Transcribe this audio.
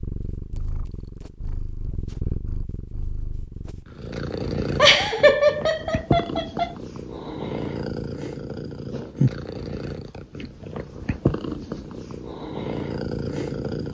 (no speech)